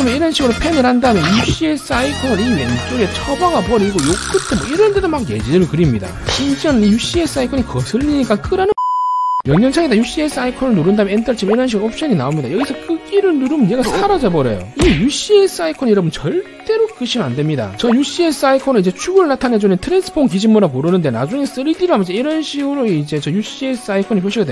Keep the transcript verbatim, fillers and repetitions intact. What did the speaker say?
이런 식으로 펜을 한 다음에 이씨에스 아이콘을 이 왼쪽에 쳐박아 버리고 요 끝에 뭐 이런 데도 막 예제를 그립니다. 심지어는 유씨에스 아이콘이 거슬리니까 끄라는 명령창에다 유씨에스 아이콘을 누른 다음에 엔터를 치면 이런 식으로 옵션이 나옵니다. 여기서 끄기를 누르면 얘가 사라져버려요. 이 유씨에스 아이콘 여러분 절대로 끄시면 안됩니다. 저 유씨에스 아이콘은 이제 축을 나타내주는 트랜스폼 기진모라 부르는데 나중에 쓰리디로 하면서 이런 식으로 이제 저 유씨에스 아이콘이 표시가 됩니다.